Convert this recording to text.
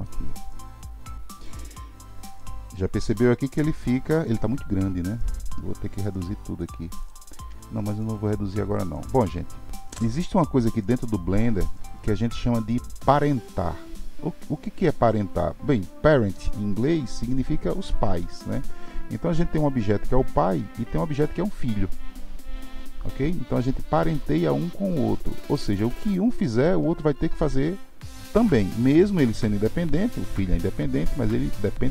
Aqui. Já percebeu aqui que ele tá muito grande, né? Vou ter que reduzir tudo aqui. Não, mas eu não vou reduzir agora não. Bom, gente, existe uma coisa aqui dentro do Blender que a gente chama de parentar. O que é parentar? Bem, parent em inglês significa os pais, né? Então a gente tem um objeto que é o pai e tem um objeto que é um filho. Ok? Então a gente parenteia um com o outro. Ou seja, o que um fizer, o outro vai ter que fazer também. Mesmo ele sendo independente, o filho é independente, mas ele depende